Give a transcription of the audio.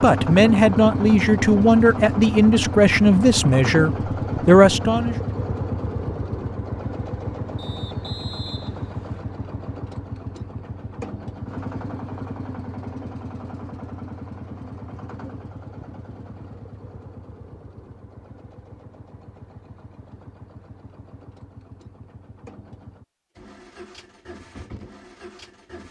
But men had not leisure to wonder at the indiscretion of this measure. Their astonishment.